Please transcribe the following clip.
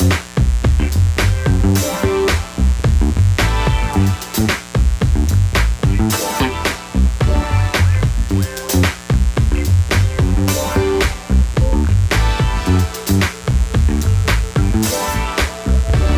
(no speech)